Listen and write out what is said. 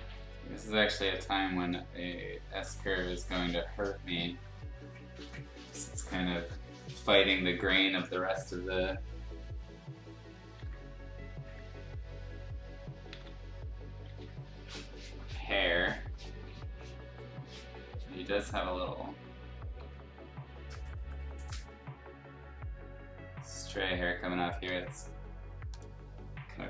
This is actually a time when a S-curve is going to hurt me. It's kind of fighting the grain of the rest of the hair. He does have a little stray hair coming off here. It's kind